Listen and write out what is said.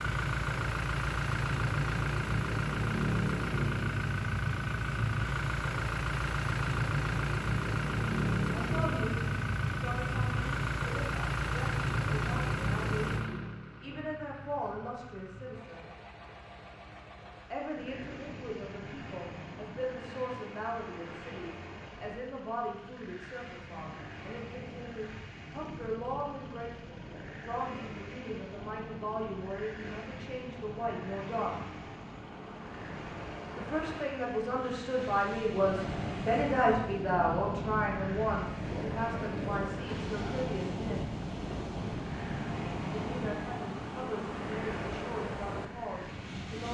Even in their fall, illustrious citizen. Ever the intermingling of the people has been the source of malady in the city, as in the body food is surface on, and it continued hunger long and grateful, drawn to the reading of the mighty volume wherein he never changed the white nor dark. The first thing that was understood by me was, Benedict be thou, O Trine and One, who hast unto my seed so pretty and thin. The view that heaven covers the very shores without a cause,